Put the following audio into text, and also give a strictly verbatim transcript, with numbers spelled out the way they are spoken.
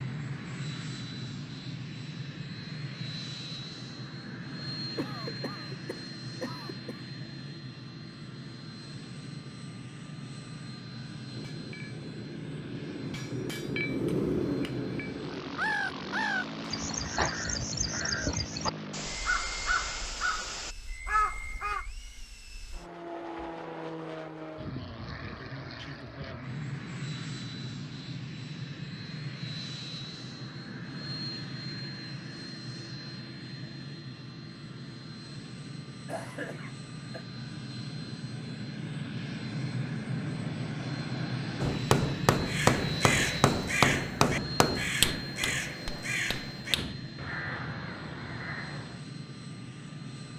(no speech)